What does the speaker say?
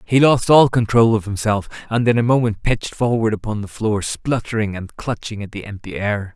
He lost all control of himself and in a moment pitched forward upon the floor, spluttering and clutching at the empty air.